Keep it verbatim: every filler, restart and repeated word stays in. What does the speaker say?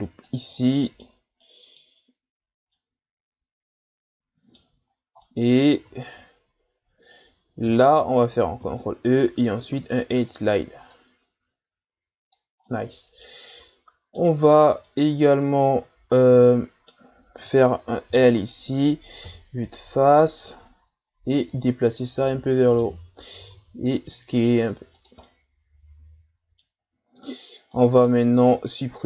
coupe ici. Et là, on va faire un contrôle E et ensuite un Edge Slide. Nice. On va également euh, faire un L ici, vue de face, et déplacer ça un peu vers le haut. Et scaler un peu. On va maintenant supprimer